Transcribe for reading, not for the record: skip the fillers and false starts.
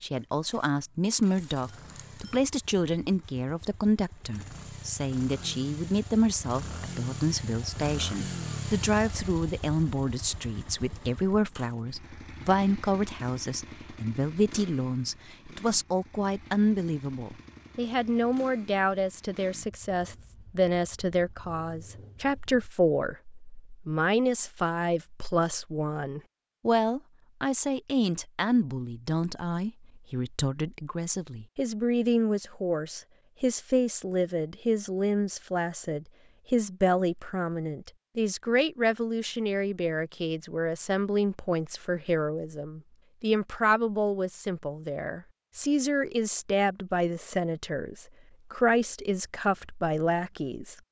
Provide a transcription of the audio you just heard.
She had also asked Miss Murdoch to place the children in care of the conductor, saying that she would meet them herself at the Houghtonsville station. The drive through the elm-bordered streets with everywhere flowers, vine-covered houses, and velvety lawns, it was all quite unbelievable. They had no more doubt as to their success than as to their cause. Chapter 4. -5 + 1. "Well, I say ain't and bully, don't I?" he retorted aggressively. His breathing was hoarse, his face livid, his limbs flaccid, his belly prominent. These great revolutionary barricades were assembling points for heroism. The improbable was simple there. Caesar is stabbed by the senators. Christ is cuffed by lackeys.